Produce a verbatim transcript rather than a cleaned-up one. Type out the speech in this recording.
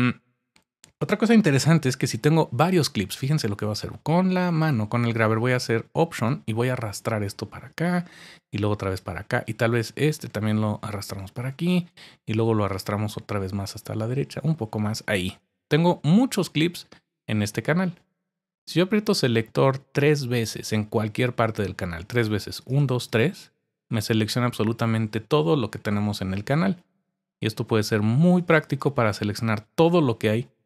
Otra cosa interesante es que si tengo varios clips, fíjense lo que voy a hacer. Con la mano, con el grabber, voy a hacer Option y voy a arrastrar esto para acá y luego otra vez para acá. Y tal vez este también lo arrastramos para aquí y luego lo arrastramos otra vez más hasta la derecha, un poco más ahí. Tengo muchos clips en este canal. Si yo aprieto selector tres veces en cualquier parte del canal, tres veces, uno, dos, tres, me selecciona absolutamente todo lo que tenemos en el canal. Y esto puede ser muy práctico para seleccionar todo lo que hay